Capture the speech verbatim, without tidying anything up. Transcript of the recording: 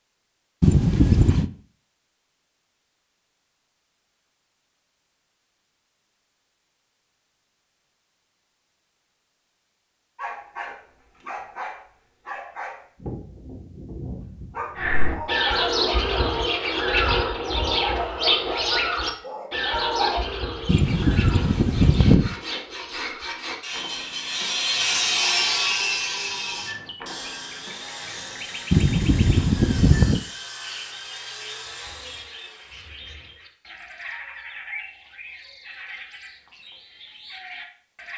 (no speech)